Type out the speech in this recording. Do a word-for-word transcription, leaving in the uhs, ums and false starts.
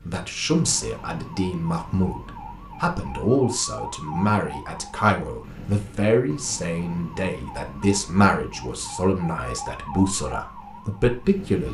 that Shumse ad-Din Mahmud happened also to marry at Cairo the very same day that this marriage was solemnized at Bussorah. The particular